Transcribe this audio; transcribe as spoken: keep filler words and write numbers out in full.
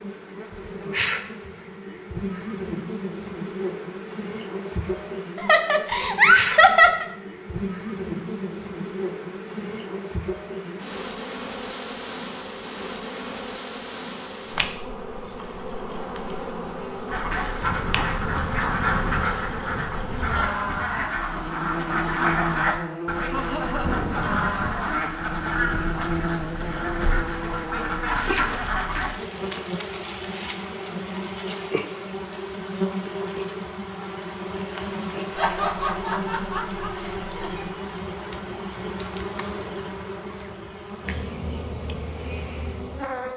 (no speech)